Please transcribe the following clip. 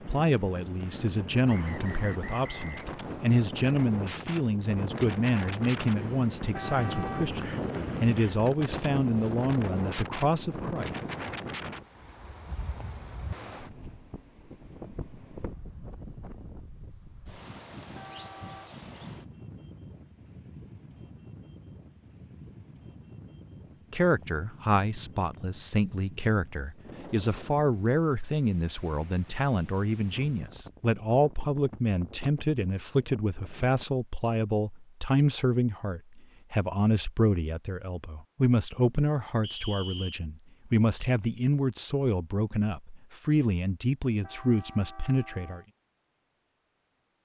Pliable, at least, is a gentleman compared with Obstinate, and his gentlemanly feelings and his good manners make him at once take sides with Christian, and it is always found in the long run that the cross of Christ character, high, spotless, saintly character, is a far rarer thing in this world than talent or even genius. Let all public men tempted and afflicted with a facile, pliable, time-serving heart have honest Brodie at their elbow. We must open our hearts to our religion. We must have the inward soil broken up. Freely and deeply its roots must penetrate our